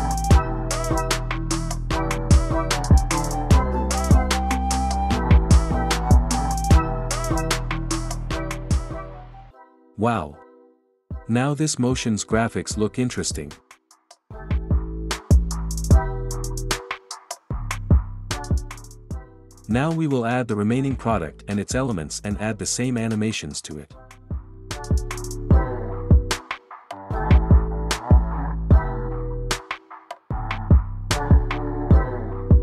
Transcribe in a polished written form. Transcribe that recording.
Wow! Now this motion's graphics look interesting. Now we will add the remaining product and its elements and add the same animations to it.